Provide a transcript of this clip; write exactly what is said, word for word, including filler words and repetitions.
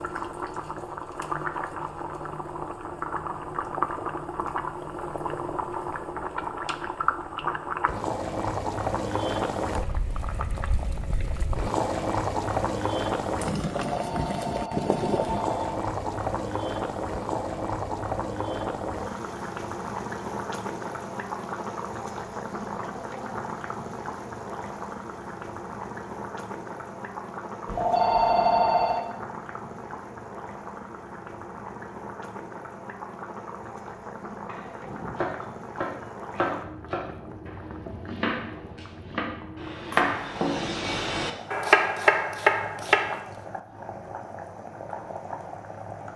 (no speech)